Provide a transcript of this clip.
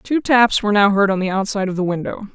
2 taps were now heard on the outside of the window.